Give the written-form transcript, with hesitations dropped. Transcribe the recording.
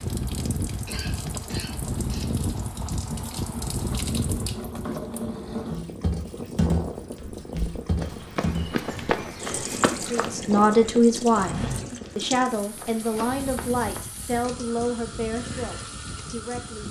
Fritz nodded to his wife. The shadow and the line of light fell below her bare throat, directly